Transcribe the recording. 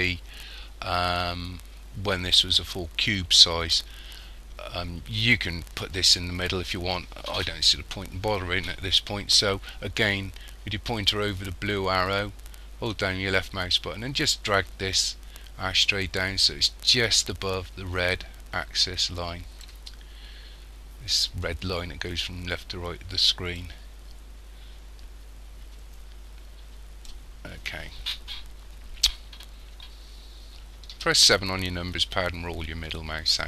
when this was a full cube size. You can put this in the middle if you want. I don't see the point in bothering at this point. So again, with your pointer over the blue arrow, hold down your left mouse button and just drag this ashtray down so it's just above the red axis line, this red line that goes from left to right of the screen. Okay, press 7 on your numbers pad and roll your middle mouse out.